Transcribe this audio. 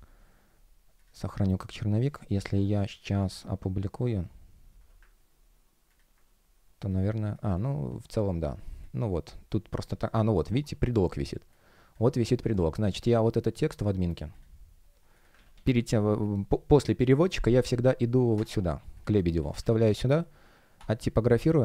Сохраню как черновик. Если я сейчас опубликую, то, наверное... ну, в целом, да. Ну вот, тут просто так... ну вот, видите, предлог висит. Вот висит предлог. Значит, я вот этот текст в админке. После переводчика я всегда иду вот сюда, к Лебедеву. Вставляю сюда, оттипографирую.